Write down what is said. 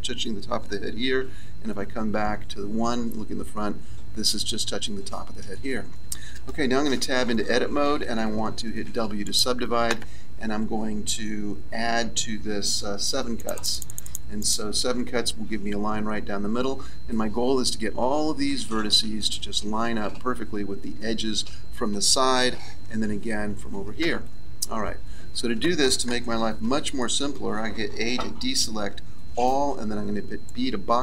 touching the top of the head here, and if I come back to the one, look in the front, this is just touching the top of the head here. Okay, now I'm going to tab into edit mode, and I want to hit W to subdivide, and I'm going to add to this 7 cuts. And so 7 cuts will give me a line right down the middle, and my goal is to get all of these vertices to just line up perfectly with the edges from the side and then again from over here. Alright, so to do this, to make my life much more simpler, I hit A to deselect all, and then I'm going to hit B to box